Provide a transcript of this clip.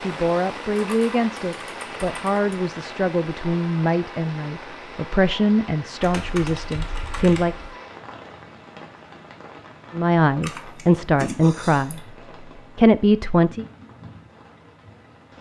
He bore up bravely against it, but hard was the struggle between might and right. Oppression and staunch resistance seemed like my eyes and start and cry. Can it be 20?